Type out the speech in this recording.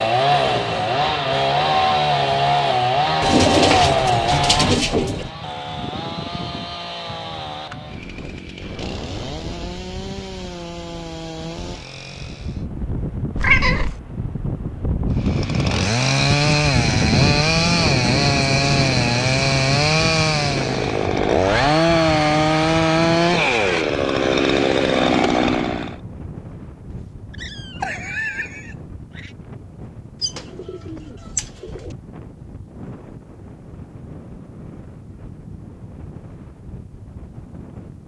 (no speech)